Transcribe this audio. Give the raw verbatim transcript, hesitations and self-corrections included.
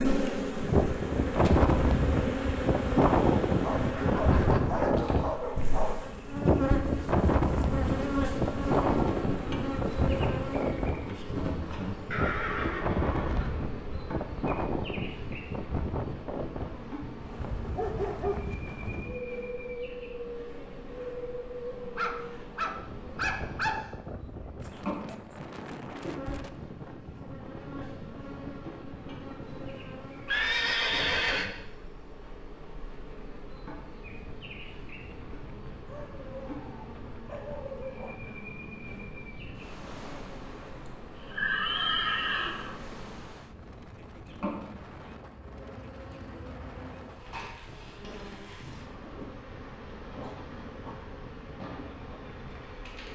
(no speech)